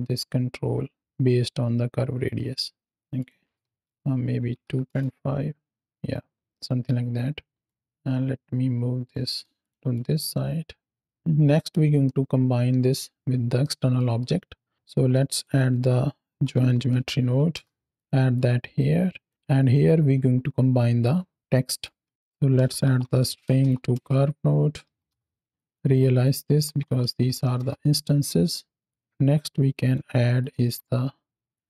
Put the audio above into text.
this control based on the curve radius. Okay, maybe 2.5, yeah, something like that. And let me move this to this side. Next we're going to combine this with the external object. So let's add the join geometry node, add that here, and here we're going to combine the text. So let's add the string to curve node, realize this because these are the instances. Next we can add is the